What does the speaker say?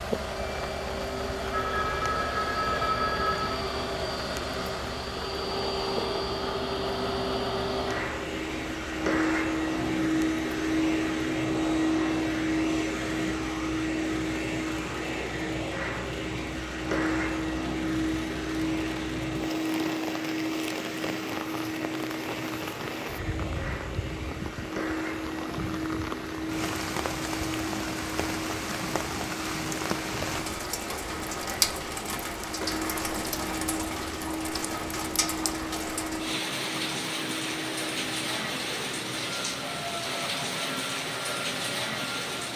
(no speech)